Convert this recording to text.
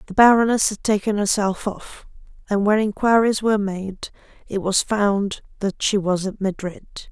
The Baroness had taken herself off, and when inquiries were made, it was found that she was at Madrid.